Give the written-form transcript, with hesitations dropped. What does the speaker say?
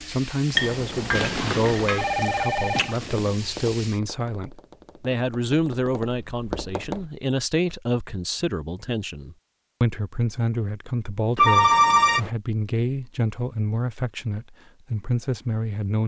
Sometimes the others would get up and go away, and the couple, left alone, still remained silent. They had resumed their overnight conversation in a state of considerable tension. Winter, Prince Andrew had come to Bald Hill and had been gay, gentle, and more affectionate than Princess Mary had known